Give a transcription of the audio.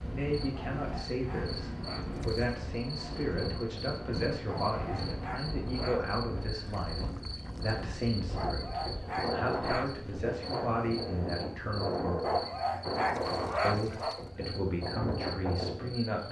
Nay, ye cannot say this, for that same Spirit which doth possess your bodies in the time that ye go out of this life, that same Spirit will have power to possess your body in that eternal world. Oh, it will become a tree springing up